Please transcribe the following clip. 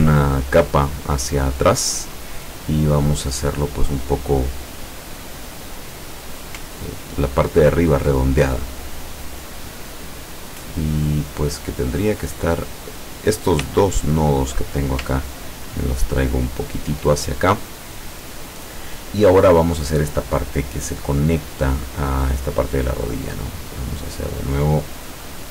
una capa hacia atrás y vamos a hacerlo pues un poco la parte de arriba redondeada, y pues que tendría que estar estos dos nodos que tengo acá, me los traigo un poquitito hacia acá. Y ahora vamos a hacer esta parte que se conecta a esta parte de la rodilla, ¿no? Vamos a hacer de nuevo